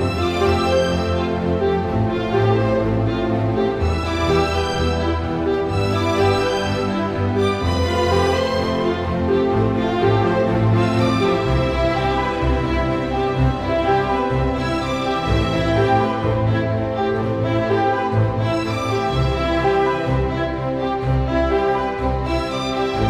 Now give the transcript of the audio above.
(no speech)